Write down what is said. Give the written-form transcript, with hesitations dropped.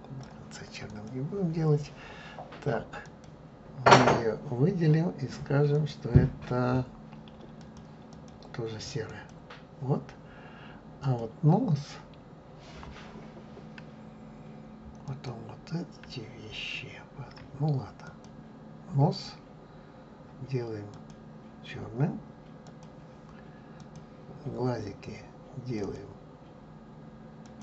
Зачем нам не будем делать? Так, мы ее выделим и скажем, что это тоже серая. Вот. А вот нос, потом вот эти вещи. Ну ладно. Нос делаем черным. Глазики делаем